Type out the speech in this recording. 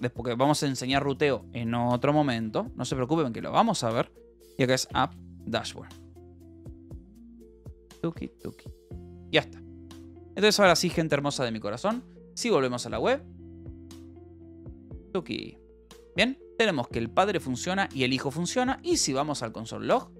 porque vamos a enseñar ruteo en otro momento. No se preocupen que lo vamos a ver. Y acá es App Dashboard. Tuki, tuki. Ya está. Entonces ahora sí, gente hermosa de mi corazón, si volvemos a la web. Tuki. Bien, tenemos que el padre funciona y el hijo funciona. Y si vamos al console log,